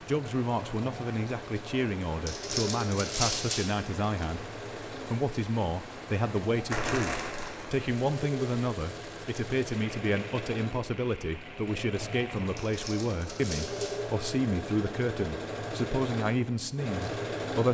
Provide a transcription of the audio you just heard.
Job's remarks were not of an exactly cheering order to a man who had passed such a night as I had, and what is more, they had the weight of truth. Taking one thing with another, it appeared to me to be an utter impossibility that we should escape from the place we were, hear me, or see me through the curtain, supposing I even sneezed, although